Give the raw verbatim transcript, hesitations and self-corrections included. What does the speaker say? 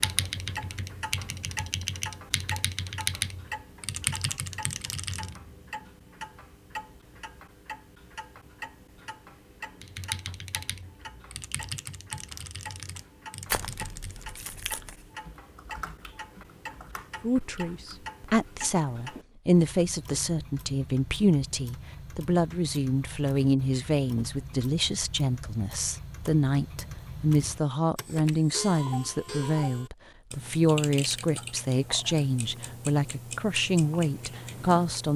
Fruit trees. At this hour, in the face of the certainty of impunity, the blood resumed flowing in his veins with delicious gentleness. The night, amidst the heart-rending silence that prevailed, the furious grips they exchanged were like a crushing weight cast on